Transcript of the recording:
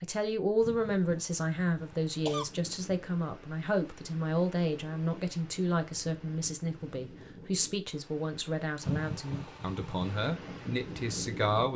I tell you all the remembrances I have of those years just as they come up, and I hope that in my old age I am not getting too like a certain Mrs. Nickleby, whose speeches were once read out aloud to me." And upon her nipped his cigar